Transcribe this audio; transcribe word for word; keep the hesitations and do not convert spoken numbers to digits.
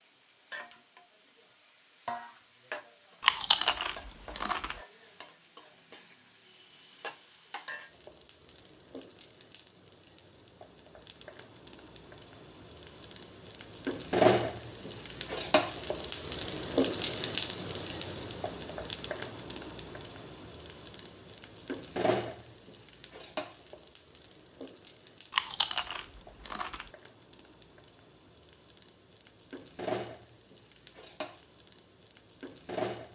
(no speech)